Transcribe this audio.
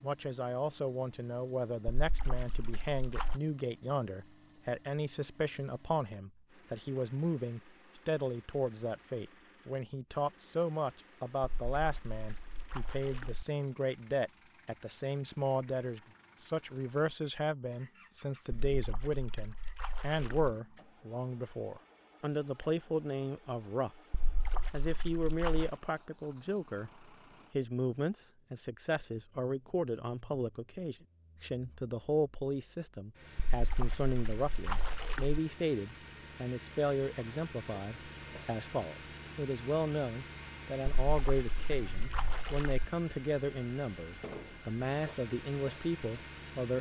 much as I also want to know whether the next man to be hanged at Newgate yonder had any suspicion upon him that he was moving steadily towards that fate, when he talked so much about the last man who paid the same great debt at the same small debtors. Such reverses have been since the days of Whittington, and were long before, under the playful name of Rough. As if he were merely a practical joker, his movements and successes are recorded on public occasion. To the whole police system as concerning the ruffian may be stated, and its failure exemplified as follows. It is well known that on all great occasions, when they come together in numbers, the mass of the English people, whether